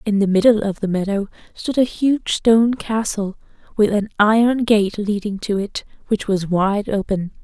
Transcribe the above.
In the middle of the meadow stood a huge stone castle, with an iron gate leading to it, which was wide open.